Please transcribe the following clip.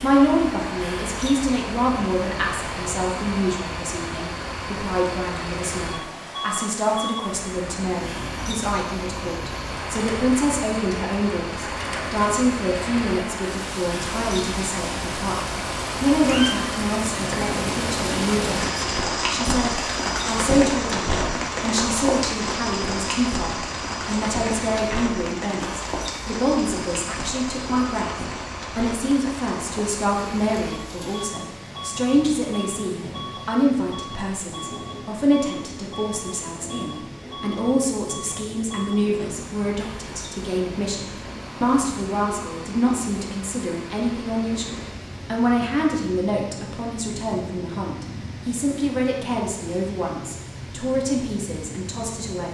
"My Lord Buckingham is pleased to make rather more of an ass of himself than usual this evening," replied Brandon with a smile, as he started across the room to Mary, whose eye he had caught, so the princess opened her own doors, dancing for a few minutes with the floor entirely to the side of her heart. When they went out and asked her to let the picture a new dress, she said, "I'll say to her," and she saw that she had carried things too far, and that I was very angry and earnest. The boldness of this actually took my breath, and it seems at first to have startled Mary a little also. Strange as it may seem, uninvited persons often attempted to force themselves in, and all sorts of schemes and manoeuvres were adopted to gain admission. Masterful rascal did not seem to consider it anything unusual, and when I handed him the note upon his return from the hunt, he simply read it carelessly over once, tore it in pieces and tossed it away.